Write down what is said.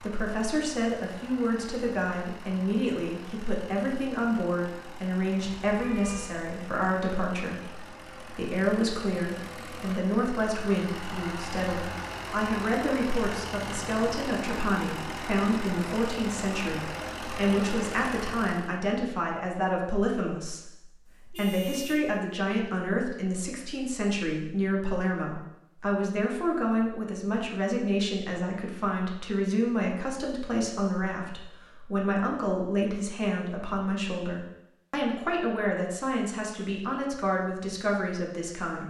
The professor said a few words to the guide, and immediately he put everything on board and arranged every necessary for our departure. The air was clear, and the northwest wind blew steadily. I had read the reports of the skeleton of Trapani, found in the 14th century, and which was at the time identified as that of Polyphemus, and the history of the giant unearthed in the 16th century near Palermo. I was therefore going with as much resignation as I could find to resume my accustomed place on the raft, when my uncle laid his hand upon my shoulder. I am quite aware that science has to be on its guard with discoveries of this kind,